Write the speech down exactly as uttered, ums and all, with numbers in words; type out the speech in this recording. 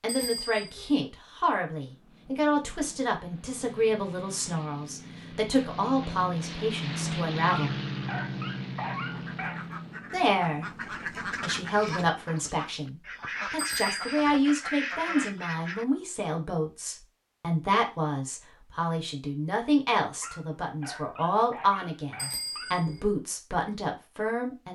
And then the thread kinked horribly and got all twisted up in disagreeable little snarls that took all Polly's patience to unravel. There, as she held one up for inspection. That's just the way I used to make bends in mine when we sailed boats. And that was, Polly should do nothing else till the buttons were all on again and the boots buttoned up firm and